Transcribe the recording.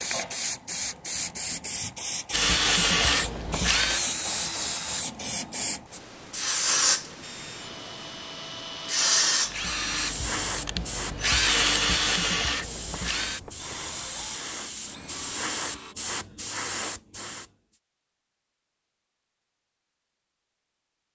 (no speech)